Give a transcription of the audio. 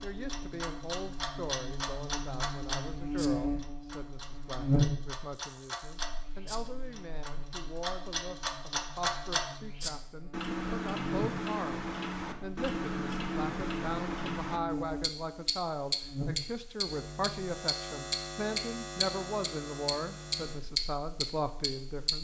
There used to be an old story going about when I was a girl, said Mrs. Blackbird with much amusement. An elderly man who wore the look of a prosperous sea captain took up both arms and lifted Mrs. Blackbird down from the high wagon like a child and kissed her with hearty affection. "Planting never was in the war," said Mrs. Todd with lofty indifference.